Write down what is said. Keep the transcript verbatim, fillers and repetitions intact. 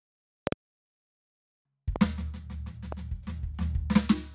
(no speech)